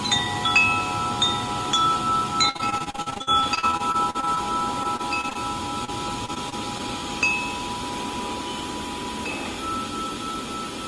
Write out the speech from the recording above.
(no speech)